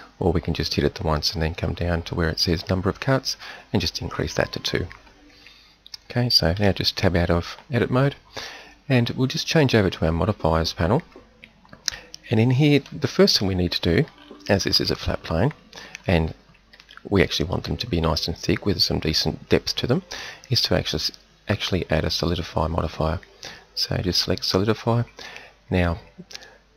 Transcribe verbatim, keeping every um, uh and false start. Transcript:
or we can just hit it the once and then come down to where it says number of cuts and just increase that to two. Okay, so now just tab out of edit mode, and we'll just change over to our modifiers panel. And in here, the first thing we need to do, as this is a flat plane, and we actually want them to be nice and thick with some decent depth to them, is to actually actually add a solidify modifier. So just select solidify. Now